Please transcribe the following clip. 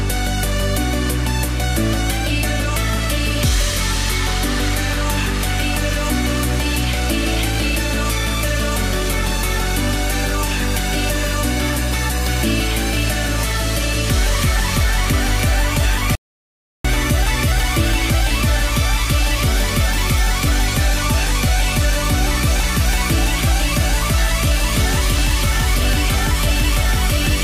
(no speech)